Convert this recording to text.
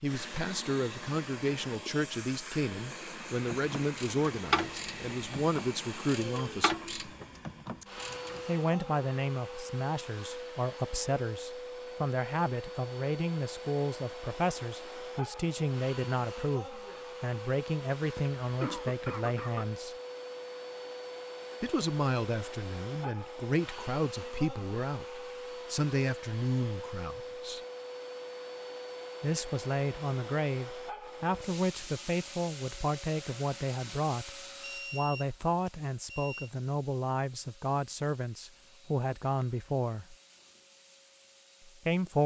He was pastor of the Congregational Church of East Canaan when the regiment was organized and was one of its recruiting officers. They went by the name of smashers or upsetters, from their habit of raiding the schools of professors whose teaching they did not approve, and breaking everything on which they could lay hands. It was a mild afternoon, and great crowds of people were out. Sunday afternoon crowds. This was laid on the grave, after which the faithful would partake of what they had brought, while they thought and spoke of the noble lives of God's servants who had gone before. Came forward